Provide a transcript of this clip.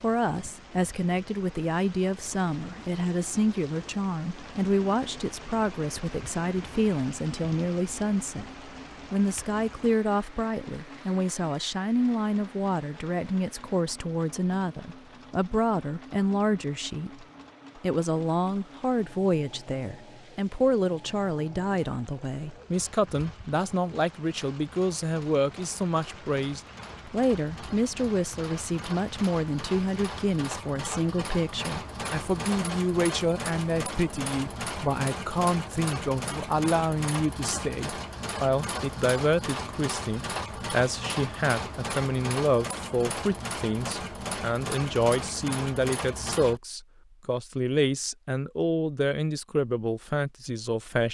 For us, as connected with the idea of summer, it had a singular charm, and we watched its progress with excited feelings until nearly sunset, when the sky cleared off brightly, and we saw a shining line of water directing its course towards another, a broader and larger sheet. It was a long, hard voyage there, and poor little Charlie died on the way. Miss Cotton does not like Rachel because her work is so much praised. Later, Mr. Whistler received much more than 200 guineas for a single picture. I forgive you, Rachel, and I pity you, but I can't think of allowing you to stay. Well, it diverted Christie, as she had a feminine love for pretty things and enjoyed seeing delicate silks, costly lace, and all their indescribable fantasies of fashion.